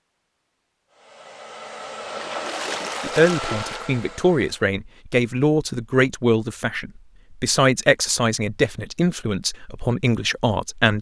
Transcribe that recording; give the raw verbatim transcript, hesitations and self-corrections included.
The early part of Queen Victoria's reign gave law to the great world of fashion, besides exercising a definite influence upon English art and